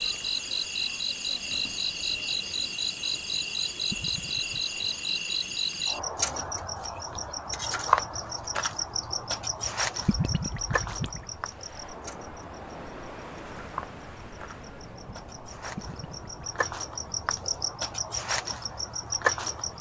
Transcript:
(no speech)